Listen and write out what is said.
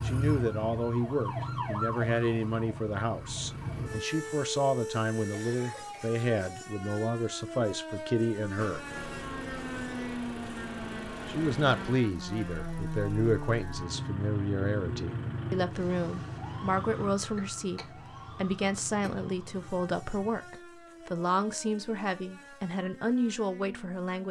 She knew that although he worked, he never had any money for the house, and she foresaw the time when the little they had would no longer suffice for Kitty and her. She was not pleased, either, with their new acquaintance's familiarity. They left the room. Margaret rose from her seat and began silently to fold up her work. The long seams were heavy and had an unusual weight for her languid